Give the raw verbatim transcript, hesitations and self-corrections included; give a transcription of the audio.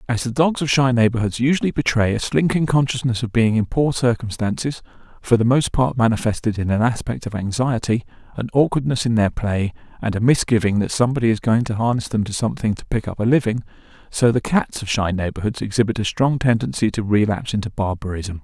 as the dogs of shy neighbourhoods usually portray a slinking consciousness of being in poor circumstances, for the most part manifested in an aspect of anxiety, an awkwardness in their play, and a misgiving that somebody is going to harness them to something to pick up a living, so the cats of shy neighbourhoods exhibit a strong tendency to relapse into barbarism.